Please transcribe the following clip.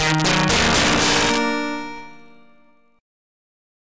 (no speech)